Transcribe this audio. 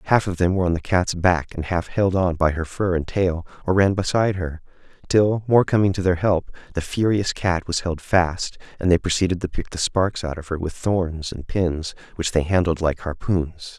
Half of them were on the cat's back and half held on by her fur and tail or ran beside her. Still, more coming to their help, the furious cat was held fast, and they proceeded to pick the sparks out of her with thorns and pins, which they handled like harpoons.